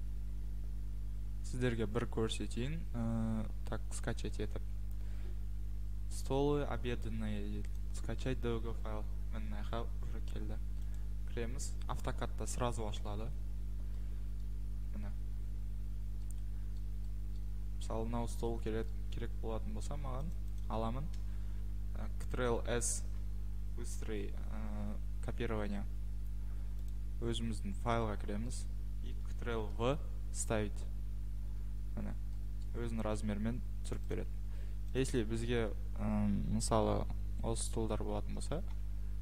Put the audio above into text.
Sizlarga bir ko'rsatayım. Так, скачать etib. Столы обеденные. Скачать DOG файл. Mana уже keldi. Kiramiz. AutoCAD'da сразу boshladi. Mana. Misol now stol kerak bo'ladigan bo'lsa, men alaman. Ctrl+S быстрый копирование. O'zimizning faylga kiramiz. И Ctrl+V ставить. Mana. O'zining razmeriмен tushirib beradi. Если bizga misol o'z stollar bo'ladigan bo'lsa,